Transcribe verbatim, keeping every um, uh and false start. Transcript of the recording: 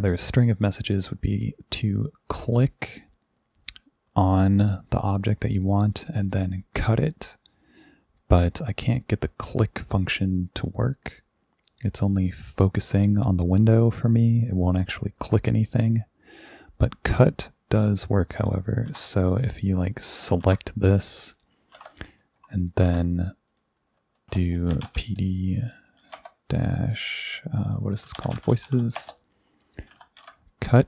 Their string of messages would be to click on the object that you want and then cut it, but I can't get the click function to work. It's only focusing on the window for me. It won't actually click anything, but cut does work, however. So if you like select this and then do pd dash, uh, what is this called? Voices. Cut,